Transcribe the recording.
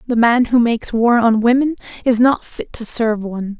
The man who makes war on women is not fit to serve one.